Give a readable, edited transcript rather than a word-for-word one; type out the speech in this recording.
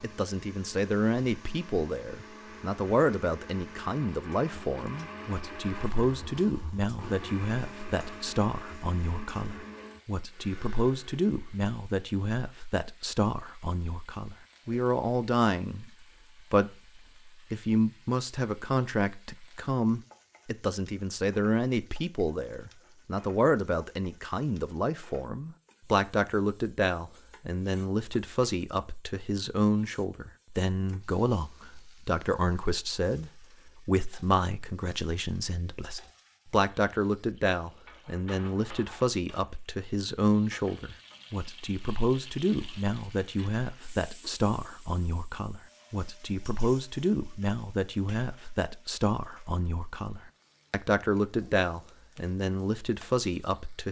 It doesn't even say there are any people there. Not a word about any kind of life form. What do you propose to do now that you have that star on your collar? What do you propose to do now that you have that star on your collar? We are all dying, but if you must have a contract to come... It doesn't even say there are any people there. Not a word about any kind of life form. Black Doctor looked at Dal, and then lifted Fuzzy up to his own shoulder. Then go along, Dr. Arnquist said, with my congratulations and blessing. Black Doctor looked at Dal, and then lifted Fuzzy up to his own shoulder. What do you propose to do now that you have that star on your collar? What do you propose to do now that you have that star on your collar? Black Doctor looked at Dal, and then lifted Fuzzy up to